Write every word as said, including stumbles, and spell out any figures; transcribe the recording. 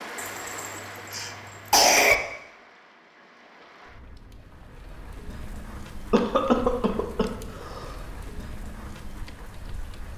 (no speech)